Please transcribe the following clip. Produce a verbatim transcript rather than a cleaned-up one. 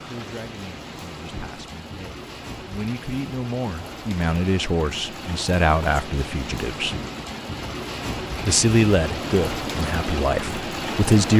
The dragon was past midday. When he could eat no more, he mounted his horse and set out after the fugitives. Vasily led a good and happy life, with his dear